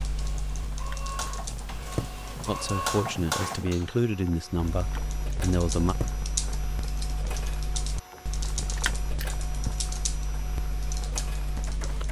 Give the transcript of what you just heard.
Got so fortunate as to be included in this number, and there was a